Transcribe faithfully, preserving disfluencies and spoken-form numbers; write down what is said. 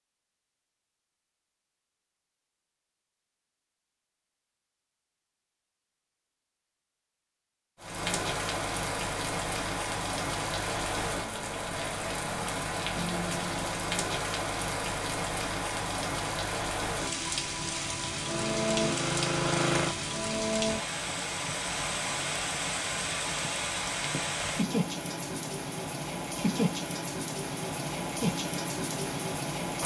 (no speech)